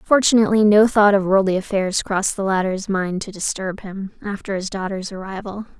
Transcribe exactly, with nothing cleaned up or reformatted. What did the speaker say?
Fortunately, no thought of worldly affairs crossed the latter's mind to disturb him after his daughter's arrival.